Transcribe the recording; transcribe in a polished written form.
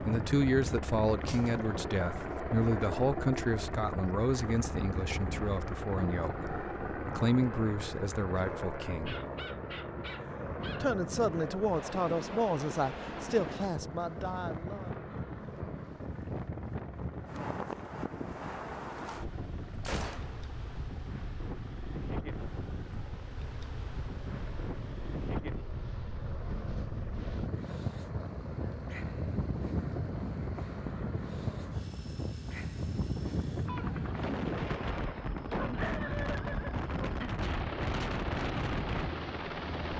In the 2 years that followed King Edward's death, nearly the whole country of Scotland rose against the English and threw off the foreign yoke, claiming Bruce as their rightful king. Turning suddenly towards Tardos Moors as I still clasped my dying love.